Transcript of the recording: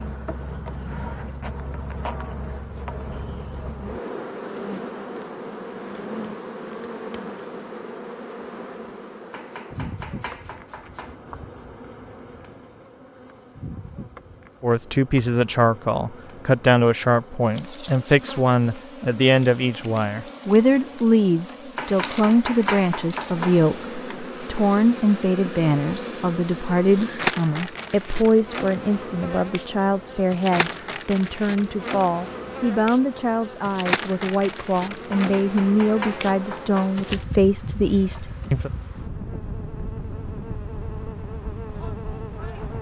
With 2 pieces of charcoal, cut down to a sharp point, and fixed one at the end of each wire. Withered leaves still clung to the branches of the oak, torn and faded banners of the departed summer. It poised for an instant above the child's fair head, then turned to fall. He bound the child's eyes with a white cloth and bade him kneel beside the stone with his face to the east.